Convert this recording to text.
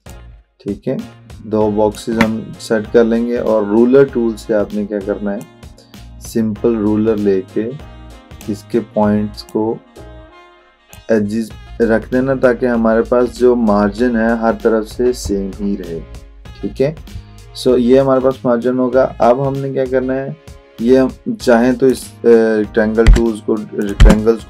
ठीक है, 2 बॉक्सेस हम सेट कर लेंगे और रूलर टूल से आपने क्या करना है, सिंपल रूलर लेके इसके पॉइंट्स को एजेस रख देना ताकि हमारे पास जो मार्जिन है हर तरफ से सेम ही रहे। ठीक है, सो ये हमारे पास मार्जिन होगा। अब हमने क्या करना है, ये हम चाहें तो इस रेक्टेंगल्स